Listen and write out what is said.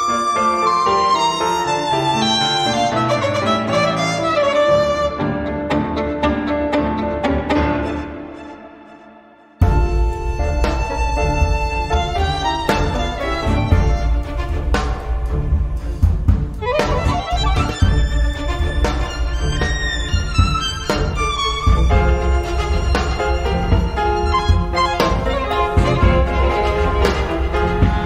(no speech)